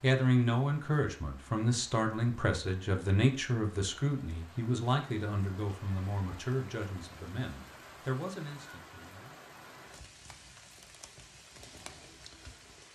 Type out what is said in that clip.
gathering no encouragement from this startling presage of the nature of the scrutiny he was likely to undergo from the more mature judgments of the men, there was an instant